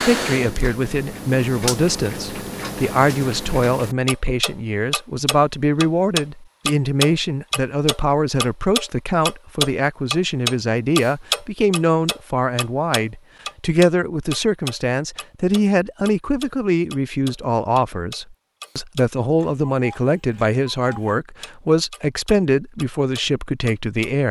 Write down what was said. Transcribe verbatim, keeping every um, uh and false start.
Victory appeared within measurable distance. The arduous toil of many patient years was about to be rewarded. The intimation that other powers had approached the Count for the acquisition of his idea became known far and wide, together with the circumstance that he had unequivocally refused all offers, that the whole of the money collected by his hard work was expended before the ship could take to the air.